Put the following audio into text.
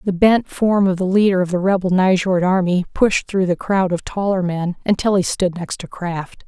The bent form of the leader of the rebel Nyjord army pushed through the crowd of taller men until he stood next to Kraft.